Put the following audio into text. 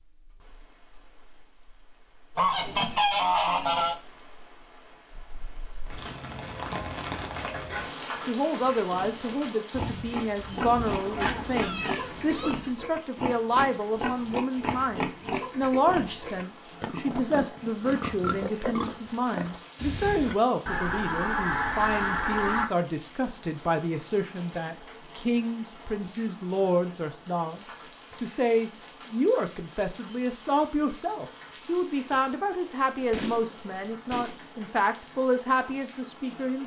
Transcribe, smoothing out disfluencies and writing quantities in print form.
To hold otherwise, to hold that such a being as Goneril was sane, this was constructively a libel upon womankind. In a large sense, she possessed the virtue of independence of mind. It is very well for the reader, whose fine feelings are disgusted by the assertion that kings, princes, lords are snobs, to say, "You are confessedly a snob yourself." He would be found about as happy as most men, if not, in fact, full as happy as the speaker himself.